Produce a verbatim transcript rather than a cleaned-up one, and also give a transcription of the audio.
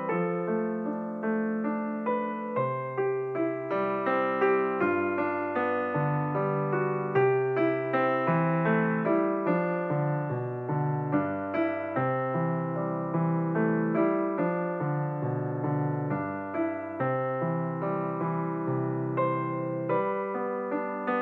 (no speech)